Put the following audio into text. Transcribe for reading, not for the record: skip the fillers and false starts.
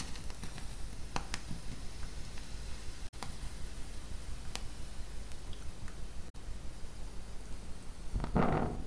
(no speech)